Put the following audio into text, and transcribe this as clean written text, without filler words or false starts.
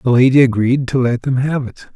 The lady agreed to let them have it.